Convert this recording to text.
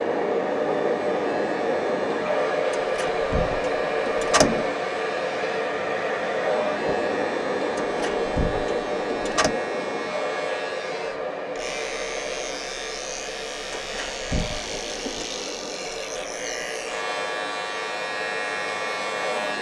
(no speech)